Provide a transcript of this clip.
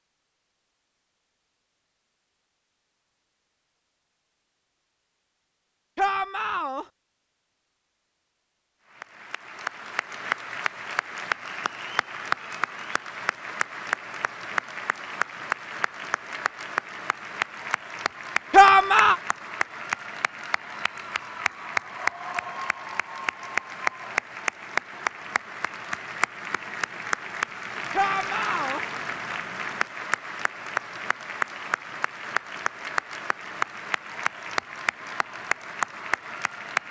Come on! Come on! Come on!